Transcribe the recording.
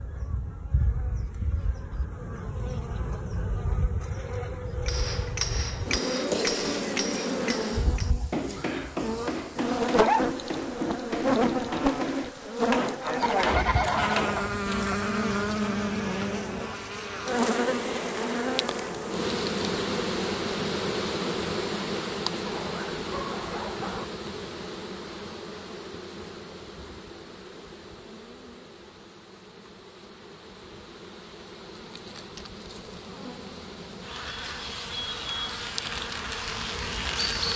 (no speech)